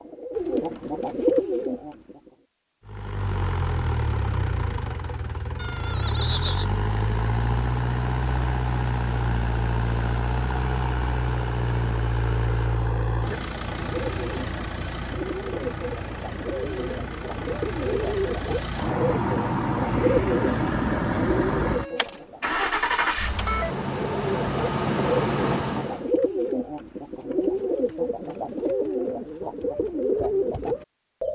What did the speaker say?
(no speech)